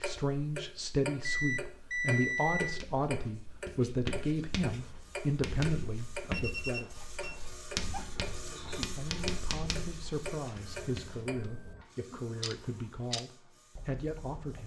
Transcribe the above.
strange, steady sweep, and the oddest oddity was that it gave him, independently of the threat of the only positive surprise his career, if career it could be called, had yet offered him.